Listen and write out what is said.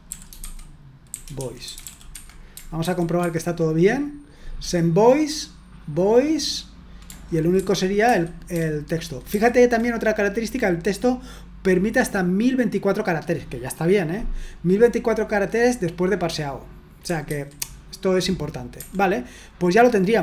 voice. Vamos a comprobar que está todo bien. Send voice, voice, y el único sería el texto. Fíjate también otra característica, el texto permite hasta 1024 caracteres, que ya está bien, ¿eh? 1024 caracteres después de parseado. O sea que esto es importante. Vale, pues ya lo tendríamos.